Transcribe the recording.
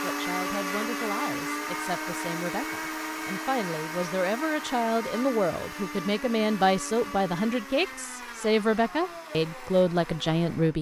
What child had wonderful eyes, except the same Rebecca? And finally, was there ever a child in the world who could make a man buy soap by the 100 cakes? Save Rebecca? It glowed like a giant ruby.